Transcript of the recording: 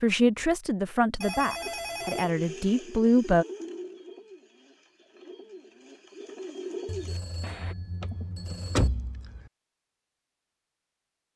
for she had twisted the front to the back, had added a deep blue bow.